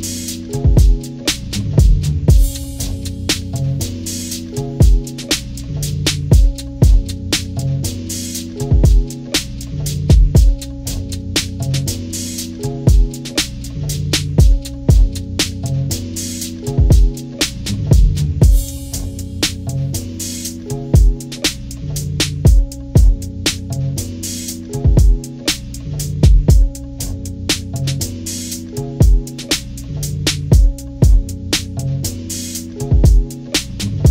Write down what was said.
(no speech)